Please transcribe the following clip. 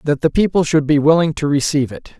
that the people should be willing to receive it.